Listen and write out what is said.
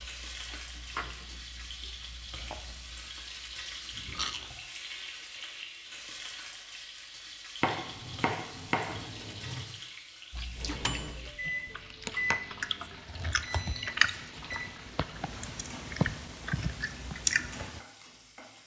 (no speech)